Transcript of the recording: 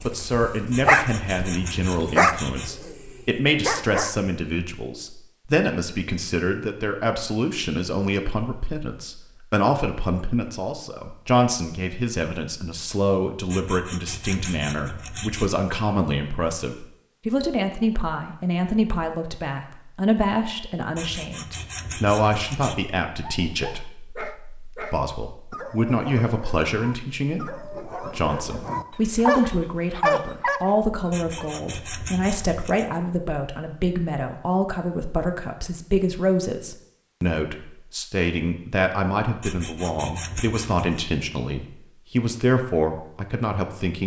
But sir, it never can have any general influence. It may distress some individuals. Then it must be considered that their absolution is only upon repentance, and often upon penance also. Johnson gave his evidence in a slow, deliberate, and distinct manner, which was uncommonly impressive. He looked at Anthony Pye, and Anthony Pye looked back, unabashed and unashamed. No, I should not be apt to teach it. Boswell. Would not you have a pleasure in teaching it? Johnson. We sailed into a great harbor, all the color of gold, and I stepped right out of the boat on a big meadow, all covered with buttercups as big as roses. Note, stating that I might have been in the wrong, it was not intentionally. He was therefore, I could not help thinking,